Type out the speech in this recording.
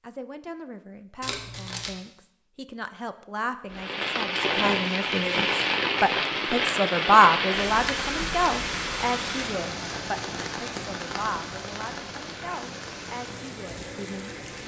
As they went down the river and passed along the banks, he could not help laughing as he saw the surprise on their faces. But Quicksilver Bob was allowed to come and go as he would. Evening.